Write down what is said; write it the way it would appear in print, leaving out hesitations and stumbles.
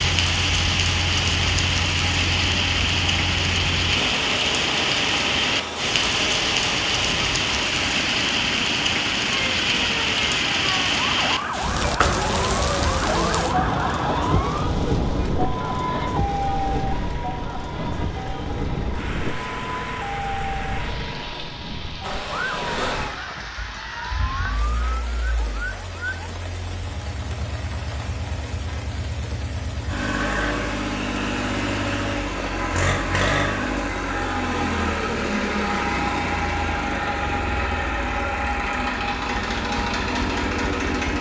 (no speech)